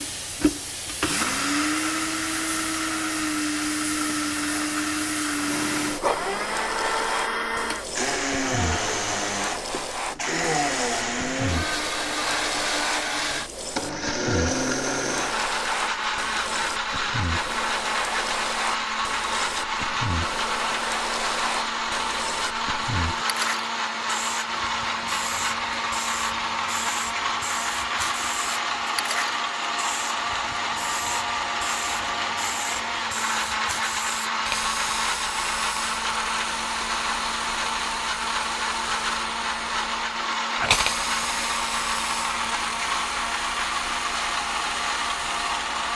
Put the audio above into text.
(no speech)